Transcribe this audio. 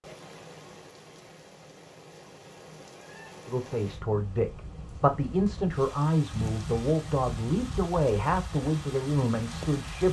Face toward Vic, but the instant her eyes moved, the wolf dog leaped away half the width of the room and stood shivering.